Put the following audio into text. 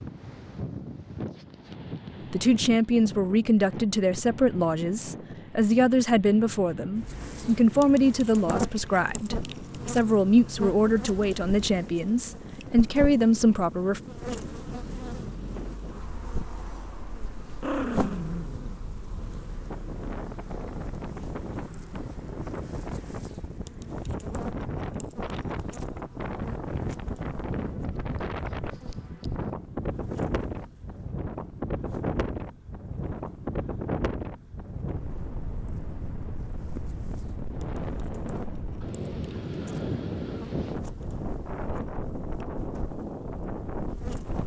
The two champions were reconducted to their separate lodges, as the others had been before them, in conformity to the laws prescribed. Several mutes were ordered to wait on the champions, and carry them some proper